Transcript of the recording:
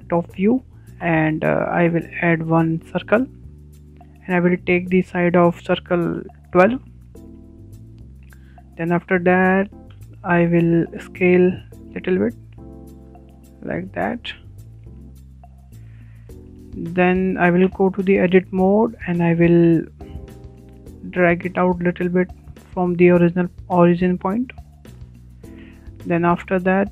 top view, and I will add one circle, and I will take the side of circle 12. Then after that I will scale little bit like that. Then I will go to the edit mode and I will drag it out little bit from the origin point. Then after that